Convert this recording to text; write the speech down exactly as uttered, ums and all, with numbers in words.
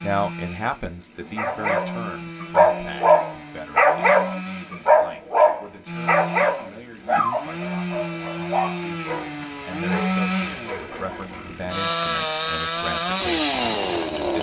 Now, it happens that these very turns impact the Confederacy and see the flank were the terms familiar used by the Constitution and their associates with reference to that instrument and its ramifications.